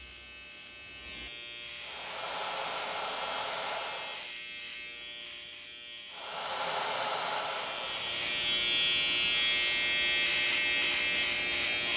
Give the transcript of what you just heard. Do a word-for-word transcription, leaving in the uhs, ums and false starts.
(no speech)